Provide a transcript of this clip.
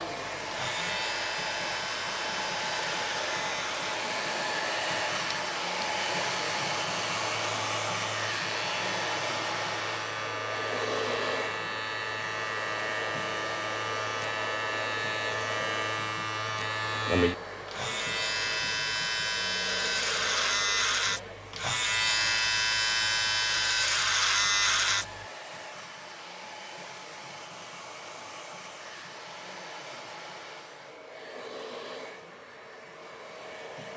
Let me.